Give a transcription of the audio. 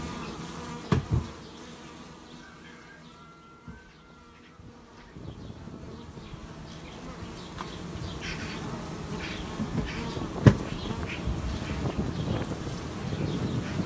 (no speech)